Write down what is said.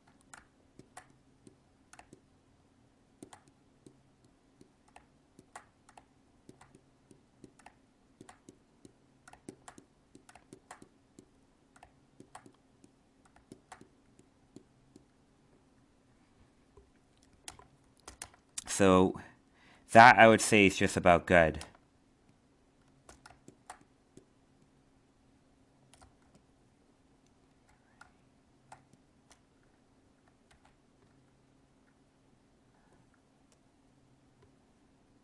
So that I would say is just about good.